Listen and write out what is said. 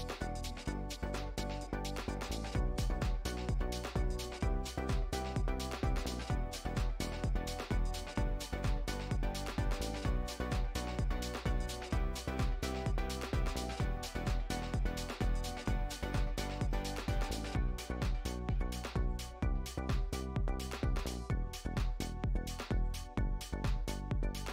(no speech)